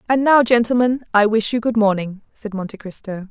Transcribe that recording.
"And now, gentlemen, I wish you good morning," said Monte Cristo.